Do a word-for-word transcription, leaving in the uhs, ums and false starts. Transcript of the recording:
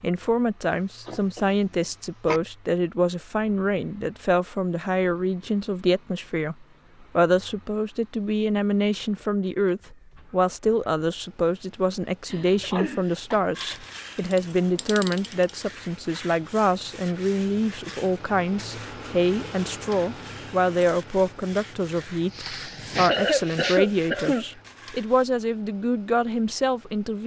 In former times, some scientists supposed that it was a fine rain that fell from the higher regions of the atmosphere. Others supposed it to be an emanation from the earth, while still others supposed it was an exudation from the stars. It has been determined that substances like grass and green leaves of all kinds, hay and straw, while they are poor conductors of heat, are excellent radiators. It was as if the good God himself intervened